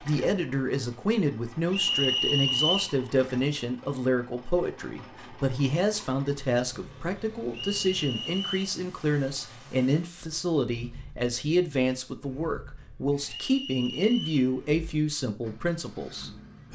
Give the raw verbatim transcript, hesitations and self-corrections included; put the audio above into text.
The editor is acquainted with no strict and exhaustive definition of lyrical poetry, but he has found the task of practical decision increase in clearness and in facility as he advanced with the work, whilst keeping in view a few simple principles.